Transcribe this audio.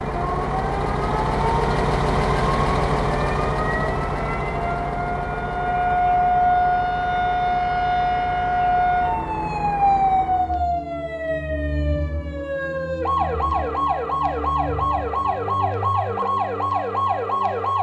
(no speech)